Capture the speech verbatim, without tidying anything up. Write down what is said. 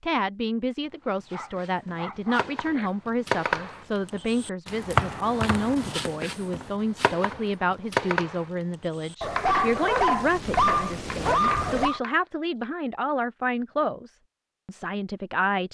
Tad, being busy at the grocery store that night, did not return home for his supper, so that the banker's visit was all unknown to the boy, who was going stoically about his duties over in the village. "You're going to be rough it, you understand, so we shall have to leave behind all our fine clothes. Scientific eye